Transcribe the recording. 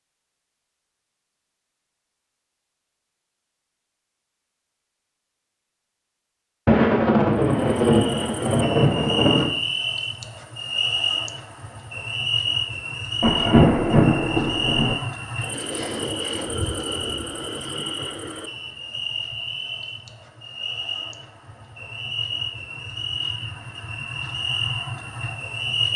(no speech)